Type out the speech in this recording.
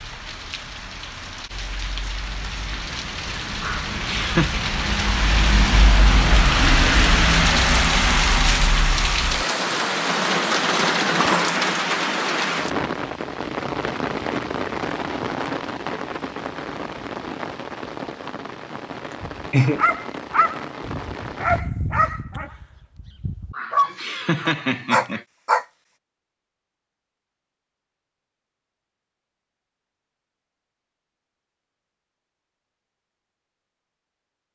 (no speech)